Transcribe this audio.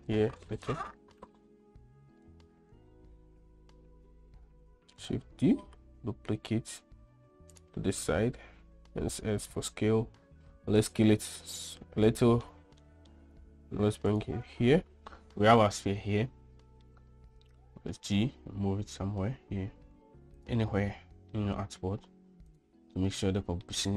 Bitte. Shift D, duplicate to this side, and S for scale. Let's scale it a little. Let's bring it here. We have our sphere here. Let's G, move it somewhere here, anywhere in your artboard to make sure the composition